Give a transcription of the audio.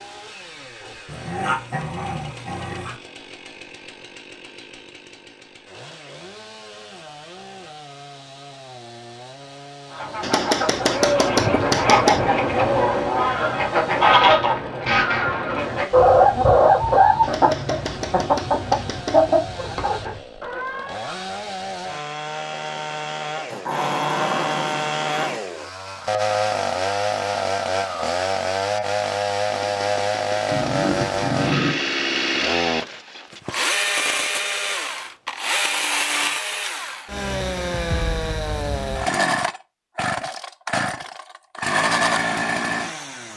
(no speech)